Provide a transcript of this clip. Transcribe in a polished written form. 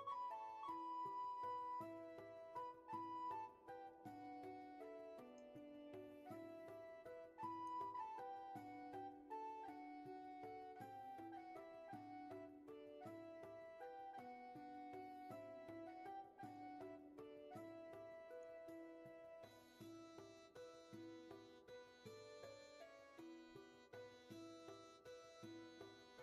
(no speech)